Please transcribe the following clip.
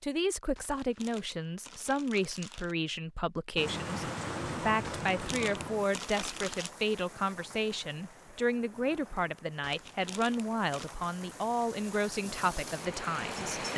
To these quixotic notions, some recent Parisian publications, backed by 3 or 4 desperate and fatal conversation, during the greater part of the night had run wild upon the all-engrossing topic of the times,